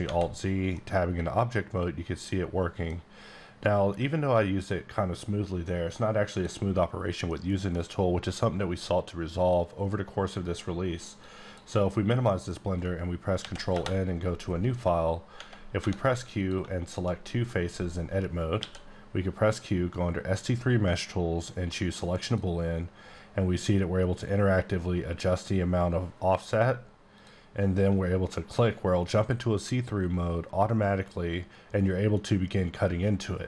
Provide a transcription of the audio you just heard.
Alt-Z, tabbing into object mode, you can see it working. Now, even though I used it kind of smoothly there, it's not actually a smooth operation with using this tool, which is something that we sought to resolve over the course of this release. So if we minimize this blender and we press Control N and go to a new file, if we press Q and select two faces in edit mode, we can press Q, go under ST3 Mesh Tools and choose Selection of Boolean, and we see that we're able to interactively adjust the amount of offset, and then we're able to click where it'll jump into a see-through mode automatically, and you're able to begin cutting into it.